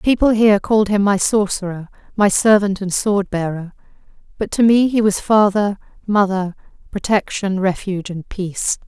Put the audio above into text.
People here called him my sorcerer, my servant and sword-bearer, but to me he was father, mother, protection, refuge, and peace.